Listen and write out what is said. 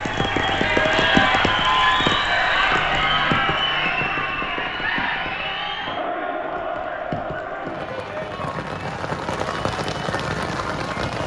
(no speech)